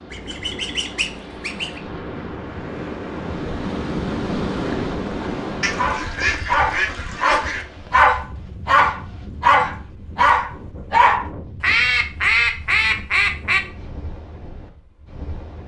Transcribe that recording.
(no speech)